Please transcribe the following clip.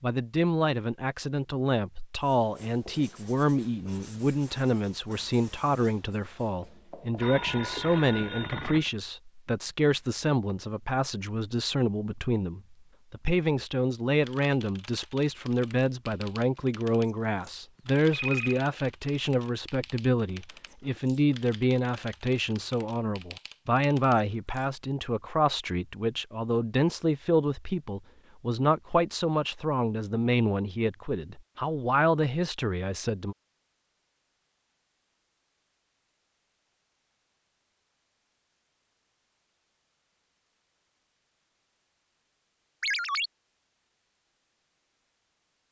By the dim light of an accidental lamp, tall, antique, worm-eaten, wooden tenements were seen tottering to their fall, in directions so many and capricious that scarce the semblance of a passage was discernible between them. The paving stones lay at random, displaced from their beds by the rankly growing grass. Theirs was the affectation of respectability, if indeed there be an affectation so honourable. By and by he passed into a cross-street which, although densely filled with people, was not quite so much thronged as the main one he had quitted. "How wild a history!" I said to